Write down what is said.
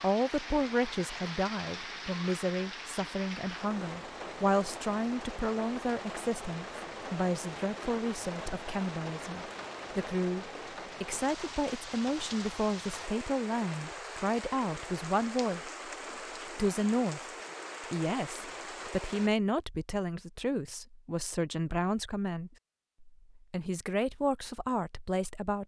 All the poor wretches had died from misery, suffering, and hunger, whilst trying to prolong their existence by the dreadful resort of cannibalism. The crew, excited by its emotion before this fatal land, cried out with one voice, "To the north!" "Yes, but he may not be telling the truth," was Surgeon Brown's comment. In his great works of art placed about